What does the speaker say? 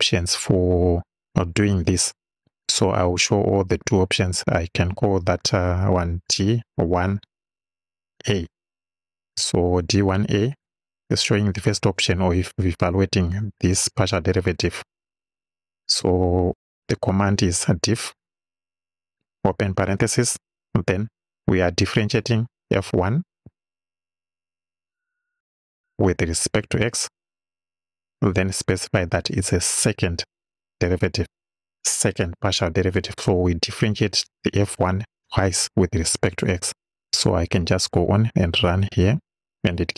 options for doing this. So I will show all the 2 options. I can call that one D1A. So D1A is showing the first option, or if evaluating this partial derivative. So the command is diff, open parenthesis, then we are differentiating f1 with respect to x, then specify that it's a second derivative, second partial derivative. So we differentiate the f1 twice with respect to x. So I can just go on and run here, and it